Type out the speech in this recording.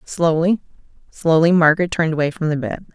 Slowly, Margaret turned away from the bed.